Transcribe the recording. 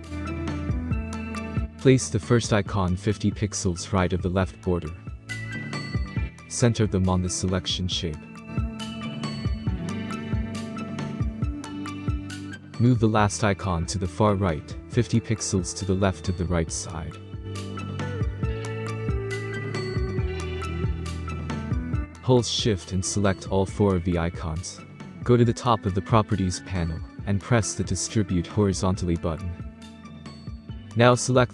Place the first icon 50 pixels right of the left border. Center them on the selection shape. Move the last icon to the far right, 50 pixels to the left of the right side. Hold Shift and select all 4 of the icons. Go to the top of the Properties panel, and press the Distribute Horizontally button. Now select